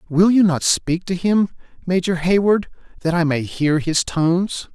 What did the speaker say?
Will you not speak to him, Major Hayward, that I may hear his tones?"